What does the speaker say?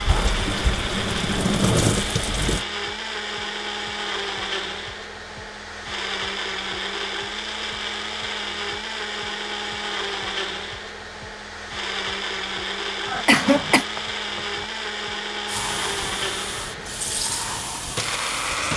(no speech)